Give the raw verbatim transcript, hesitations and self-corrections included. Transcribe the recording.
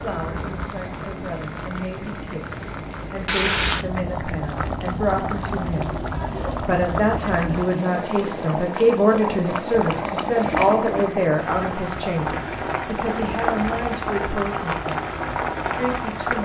flour inside her belly, and made her cakes, and baked them in a pan, and brought them to him. But at that time he would not taste them, but gave order to his servants to send all that were there out of his chamber, because he had a mind to repose himself. Briefly, two